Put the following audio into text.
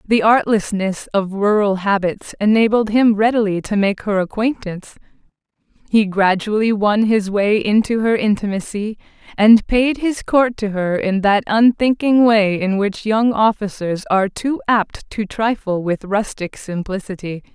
The artlessness of rural habits enabled him readily to make her acquaintance. He gradually won his way into her intimacy and paid his court to her in that unthinking way in which young officers are too apt to trifle with rustic simplicity.